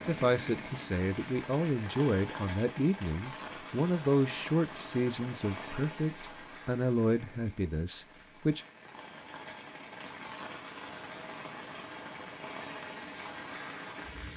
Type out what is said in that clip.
Suffice it to say that we all enjoyed on that evening one of those short seasons of perfect, unalloyed happiness which